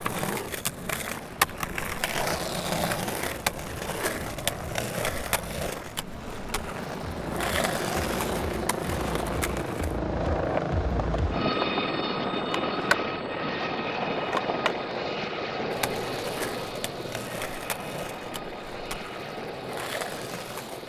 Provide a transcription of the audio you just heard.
(no speech)